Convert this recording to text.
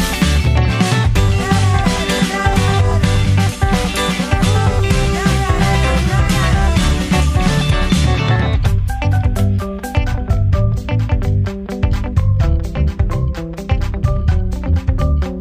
(no speech)